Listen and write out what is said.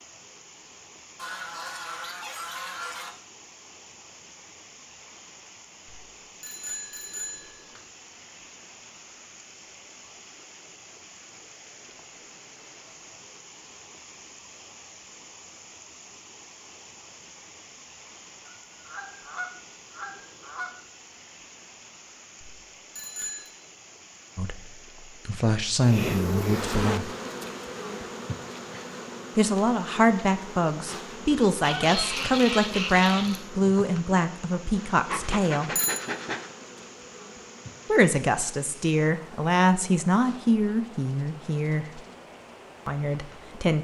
Flashed silently in the woods below. There's a lot of hard-backed bugs. Beetles, I guess, colored like the brown, blue, and black of a peacock's tail. Where is Augustus, dear? Alas, he's not here. Whined